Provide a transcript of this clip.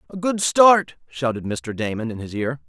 "A good start," shouted Mr. Damon in his ear.